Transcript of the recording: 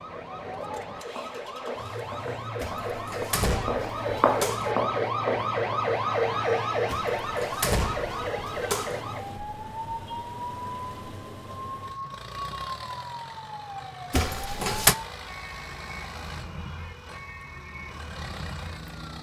(no speech)